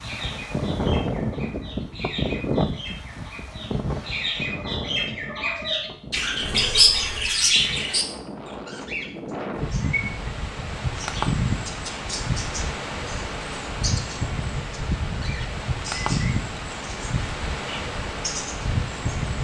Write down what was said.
(no speech)